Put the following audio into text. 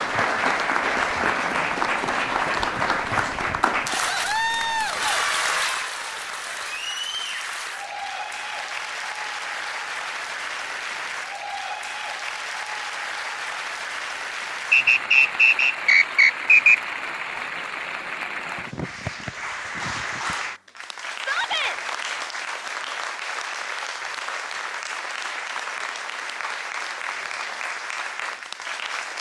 (no speech)